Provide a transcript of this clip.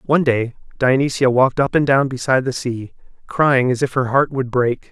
One day, Dionysia walked up and down beside the sea, crying as if her heart would break.